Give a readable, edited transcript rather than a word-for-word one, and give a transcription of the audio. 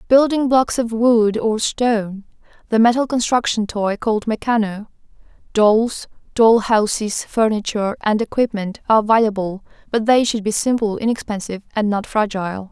Building blocks of wood or stone, the metal construction toy called Meccano. Dolls, doll houses, furniture, and equipment are viable, but they should be simple, inexpensive, and not fragile.